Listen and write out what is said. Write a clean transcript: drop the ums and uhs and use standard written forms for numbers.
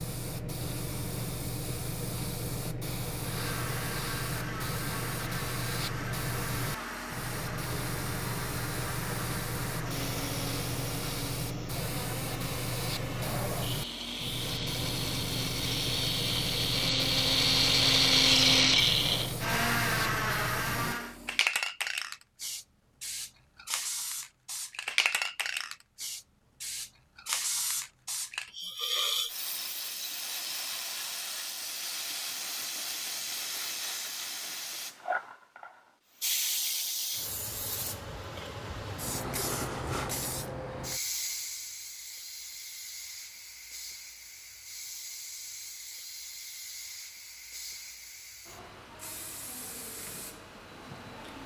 (no speech)